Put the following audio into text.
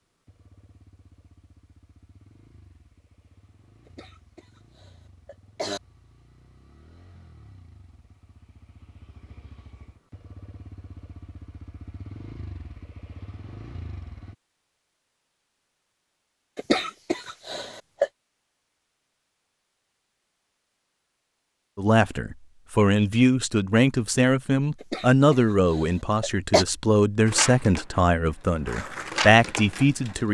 Laughter. For in view stood ranked of seraphim, another row in posture to explode their second tire of thunder. Back defeated to